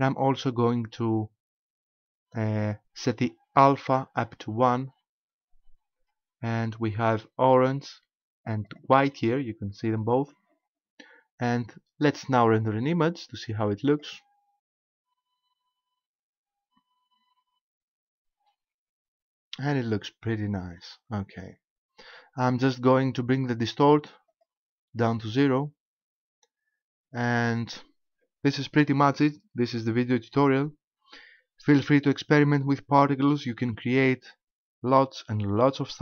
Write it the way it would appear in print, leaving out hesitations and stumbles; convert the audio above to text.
and I'm also going to set the alpha up to 1, and we have orange and white here, you can see them both. And let's now render an image to see how it looks. And it looks pretty nice. Okay, I'm just going to bring the distort down to 0, and this is pretty much it. This is the video tutorial. Feel free to experiment with particles. You can create lots and lots of stuff.